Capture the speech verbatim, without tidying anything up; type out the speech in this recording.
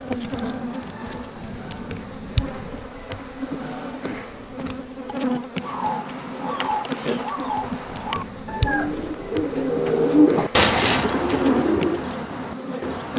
(no speech)